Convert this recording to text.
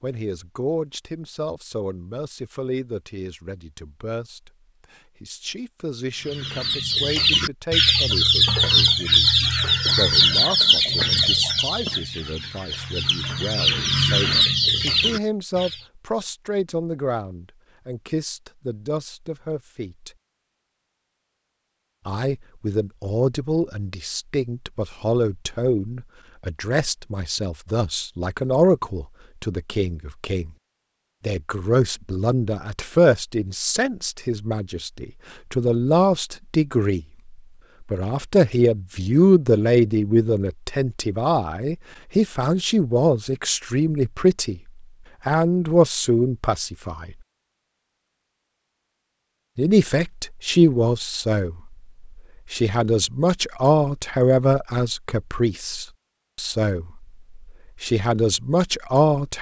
when he has gorged himself so unmercifully that he is ready to burst, his chief physician can persuade him to take anything for his relief, though he laughs at him and despises his advice when he is well and sober. He himself prostrate on the ground, and kissed the dust of her feet. I, with an audible and distinct but hollow tone, addressed myself thus like an oracle to the King of Kings. Their gross blunder at first incensed his Majesty to the last degree, but after he had viewed the lady with an attentive eye, he found she was extremely pretty, and was soon pacified. In effect, she was so. She had as much art, however, as caprice. She had as much art,